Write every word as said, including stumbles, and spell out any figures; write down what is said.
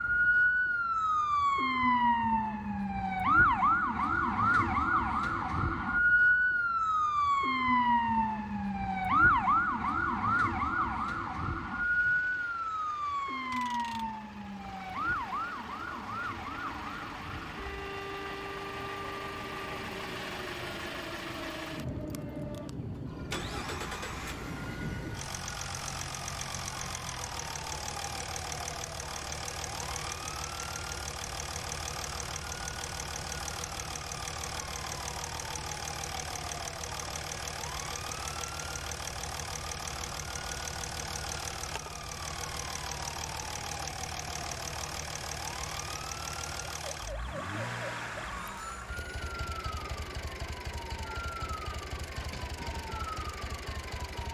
(no speech)